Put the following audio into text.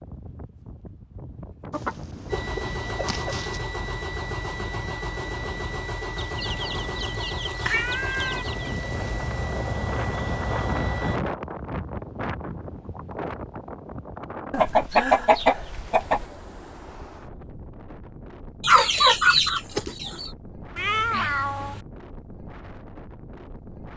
(no speech)